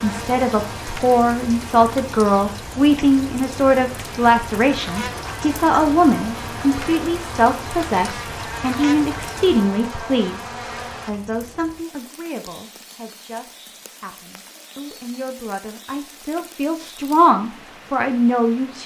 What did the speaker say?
Instead of a poor, insulted girl weeping in a sort of laceration, he saw a woman completely self-possessed and even exceedingly pleased, as though something agreeable had just happened. You and your brother, I still feel strong, for I know you